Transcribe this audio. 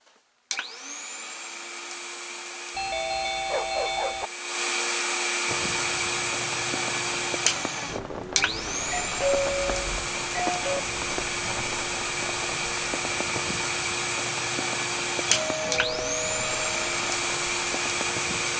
(no speech)